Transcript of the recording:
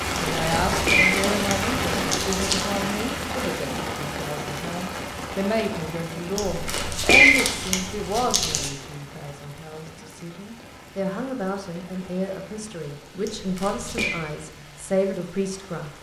They may even go to law, and it seems it was nearly £2,000 decision. There hung about him an air of mystery, which in Protestant eyes savoured of priestcraft.